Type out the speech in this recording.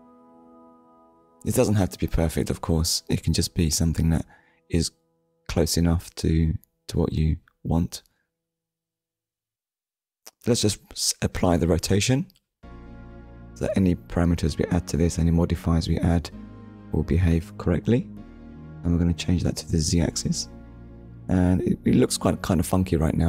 It doesn't have to be perfect, of course. It can just be something that is close enough to what you want. Let's just apply the rotation. So any parameters we add to this, any modifiers we add, will behave correctly. And we're going to change that to the Z-axis. And it looks kind of funky right now.